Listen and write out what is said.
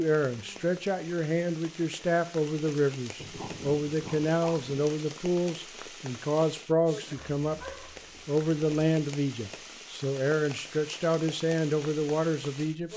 Aaron, stretch out your hand with your staff over the rivers, over the canals and over the pools, and cause frogs to come up over the land of Egypt. So Aaron stretched out his hand over the waters of Egypt,